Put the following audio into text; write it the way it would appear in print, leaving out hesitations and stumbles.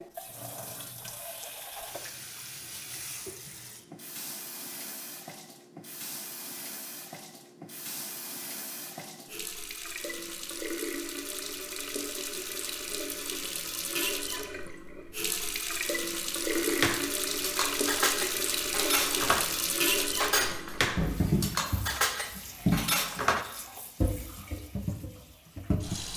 (no speech)